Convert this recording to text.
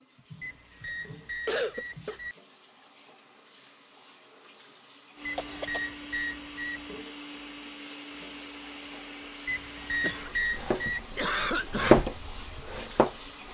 (no speech)